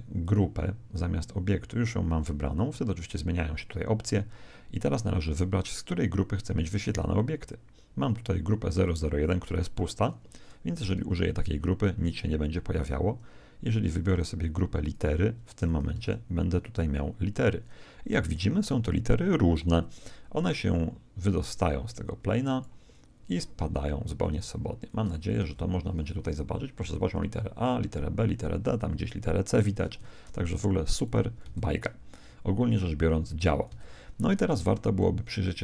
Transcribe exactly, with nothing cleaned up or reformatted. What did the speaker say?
grupę zamiast obiektu, już ją mam wybraną, wtedy oczywiście zmieniają się tutaj opcje i teraz należy wybrać, z której grupy chcę mieć wyświetlane obiekty. Mam tutaj grupę zero zero jeden, która jest pusta, więc jeżeli użyję takiej grupy, nic się nie będzie pojawiało. Jeżeli wybiorę sobie grupę litery, w tym momencie będę tutaj miał litery. I jak widzimy, są to litery różne. One się wydostają z tego plane'a i spadają zupełnie swobodnie. Mam nadzieję, że to można będzie tutaj zobaczyć. Proszę zobaczyć, mam literę A, literę B, literę D, tam gdzieś literę C widać. Także w ogóle super bajka. Ogólnie rzecz biorąc działa. No i teraz warto byłoby przyjrzeć się